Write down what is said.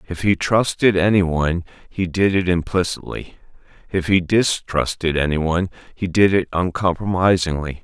If he trusted anyone, he did it implicitly. If he distrusted anyone, he did it uncompromisingly.